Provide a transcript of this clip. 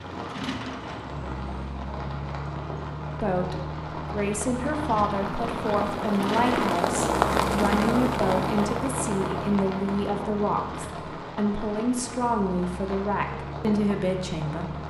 Boat. Grace and her father put forth from the lighthouse, running the boat into the sea in the lee of the rocks, and pulling strongly for the wreck. Into her bedchamber,